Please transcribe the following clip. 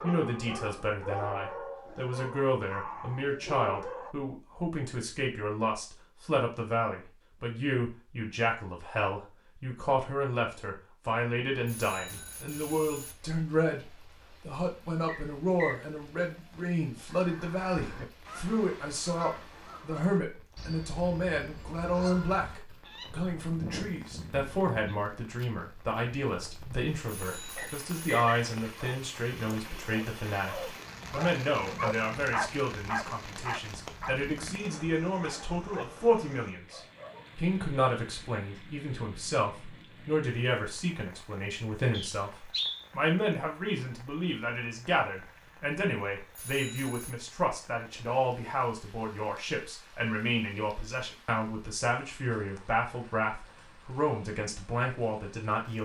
You know the details better than I. There was a girl there, a mere child, who, hoping to escape your lust, fled up the valley. But you jackal of hell, you caught her and left her, violated and dying. And the world turned red. The hut went up in a roar, and a red rain flooded the valley. Through it I saw the hermit and a tall man clad all in black, coming from the trees. That forehead marked the dreamer, the idealist, the introvert, just as the eyes and the thin, straight nose betrayed the fanatic. The men know, and they are very skilled in these computations, that it exceeds the enormous total of 40 millions. King could not have explained, even to himself, nor did he ever seek an explanation within himself. My men have reason to believe that it is gathered, and anyway, they view with mistrust that it should all be housed aboard your ships and remain in your possession. Found with the savage fury of baffled wrath, roamed against a blank wall that did not yield